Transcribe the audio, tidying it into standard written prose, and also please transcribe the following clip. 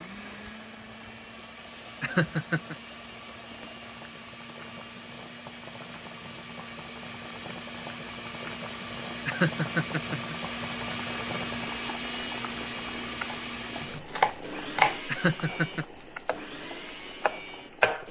(no speech)